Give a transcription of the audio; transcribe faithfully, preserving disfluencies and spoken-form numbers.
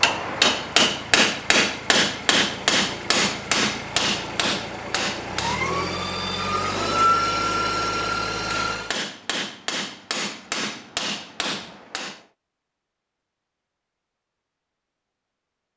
(no speech)